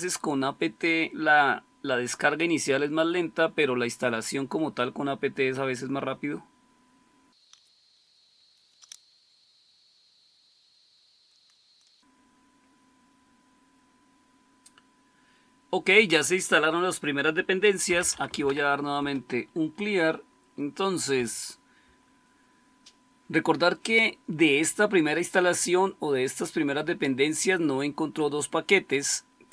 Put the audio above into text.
con apt la descarga inicial es más lenta, pero la instalación como tal con apt es a veces más rápido. Ok, ya se instalaron las primeras dependencias. Aquí voy a dar nuevamente un clear. Entonces, recordar que de esta primera instalación o de estas primeras dependencias no encontró dos paquetes